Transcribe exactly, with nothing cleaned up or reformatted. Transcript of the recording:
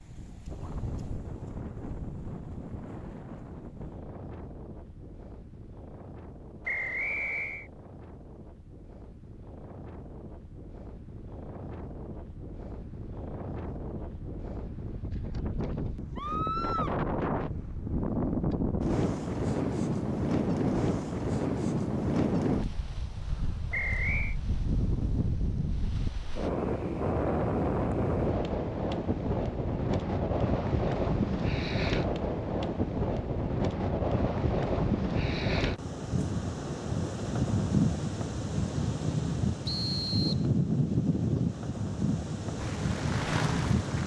(no speech)